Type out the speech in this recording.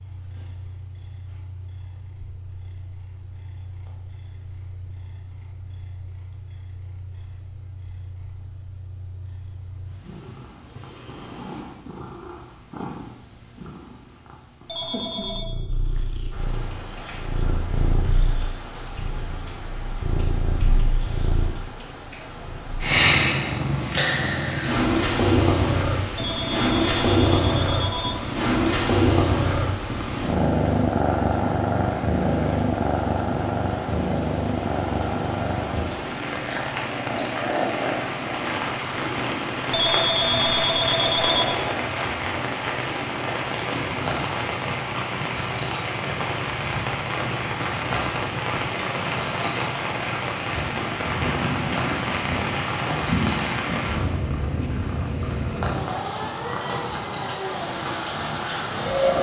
(no speech)